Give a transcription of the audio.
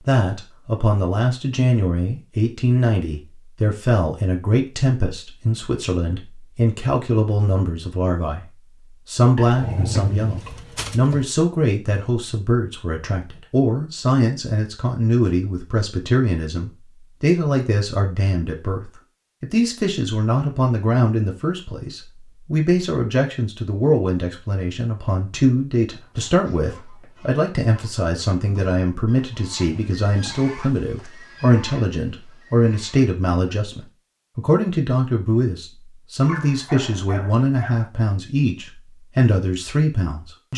that, upon the last of January, 1890, there fell in a great tempest in Switzerland incalculable numbers of larvae, some black and some yellow, numbers so great that hosts of birds were attracted. Or science and its continuity with Presbyterianism, data like this are damned at birth. If these fishes were not upon the ground in the first place, we base our objections to the whirlwind explanation upon 2 data. To start with, I'd like to emphasize something that I am permitted to see because I am still primitive, or intelligent, or in a state of maladjustment. According to Dr. Buist, some of these fishes weighed 1.5 pounds each, and others 3 pounds.